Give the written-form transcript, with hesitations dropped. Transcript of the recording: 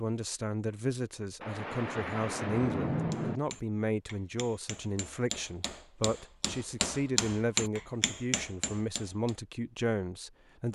to understand that visitors at a country house in England could not be made to endure such an infliction, but she succeeded in levying a contribution from Mrs. Montacute Jones, and